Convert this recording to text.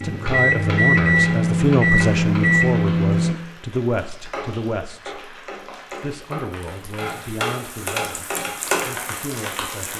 The cry of the mourners as the funeral procession moved forward was, "To the west, to the west." This underworld was beyond the road. The funeral procession